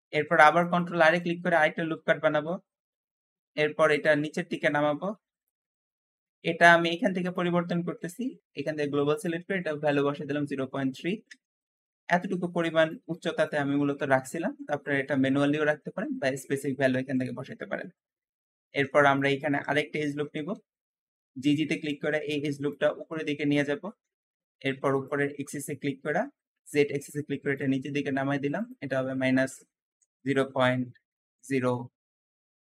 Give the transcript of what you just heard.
এরপর আবার কন্ট্রোল আরে ক্লিক করে আরেকটা লুপ কাট বানাবো। এরপর এটা নিচের দিকে নামাবো। এটা আমি এখান থেকে পরিবর্তন করতেছি, এখান থেকে গ্লোবাল সিলেক্ট করে এটা ভ্যালু বসে দিলাম 0.3। এতটুকু পরিমাণ উচ্চতাতে আমি মূলত রাখছিলাম। তারপরে এটা ম্যানুয়ালিও রাখতে পারেন বা স্পেসিফিক ভ্যালু এখান থেকে বসাতে পারেন। এরপর আমরা এখানে আরেকটা এজ লুপ নিব। জিজিতে ক্লিক করে এই এজ লুপটা উপরের দিকে নিয়ে যাব। এরপর উপরের এক্সিসে ক্লিক করে জেড এক্সিসে ক্লিক করে এটা নিচের দিকে নামাই দিলাম। এটা হবে -0.0